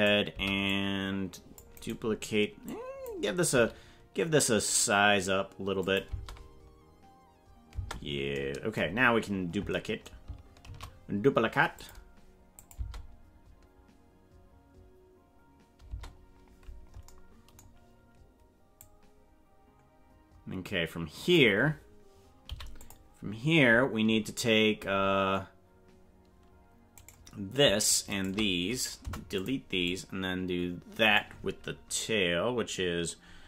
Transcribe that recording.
ahead and duplicate. Give this a size up a little bit. Yeah. Okay. Now we can duplicate. Duplicate. Okay. From here we need to take this and these, delete these, and then do that with the tail, which is